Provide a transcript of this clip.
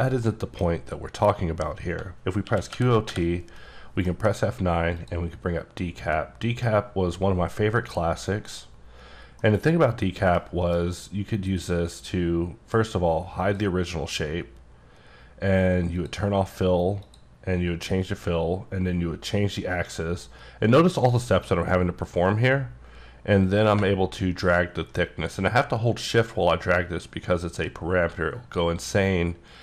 that isn't the point that we're talking about here. If we press QOT, we can press F9 and we can bring up decap. Decap was one of my favorite classics. And the thing about decap was you could use this to, first of all, hide the original shape, and you would turn off fill, and you would change the fill, and then you would change the axis. And notice all the steps that I'm having to perform here. And then I'm able to drag the thickness. And I have to hold shift while I drag this because it's a parameter. It'll go insane